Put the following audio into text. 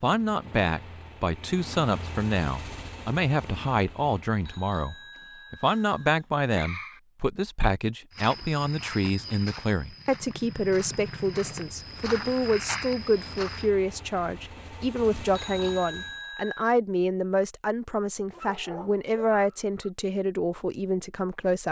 If I'm not back by 2 sunups from now, I may have to hide all during tomorrow. If I'm not back by then, put this package out beyond the trees in the clearing. I had to keep at a respectful distance, for the bull was still good for a furious charge, even with Jock hanging on, and eyed me in the most unpromising fashion whenever I attempted to head it off or even to come close up.